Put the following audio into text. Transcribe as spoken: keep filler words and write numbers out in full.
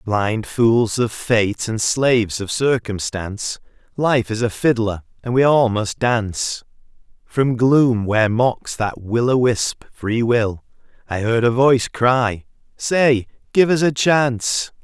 Blind fools of fate and slaves of circumstance, life is a fiddler, and we all must dance. From gloom where mocks that will-o'-wisp free will, I heard a voice cry, "Say, give us a chance."